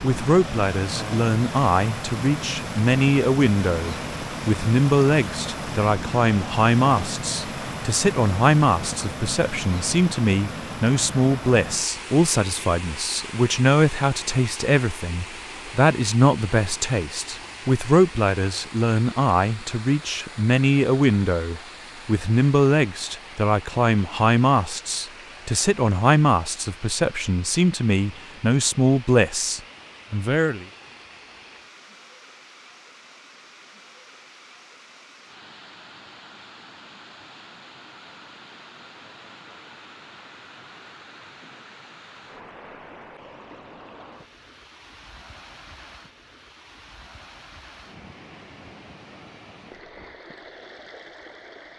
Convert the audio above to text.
With rope gliders, learn I to reach many a window. With nimble legs that I climb high masts. To sit on high masts of perception seemed to me no small bliss. All-satisfiedness, which knoweth how to taste everything, that is not the best taste. With rope gliders, learn I to reach many a window. With nimble legs that I climb high masts. To sit on high masts of perception seemed to me no small bliss. And verily,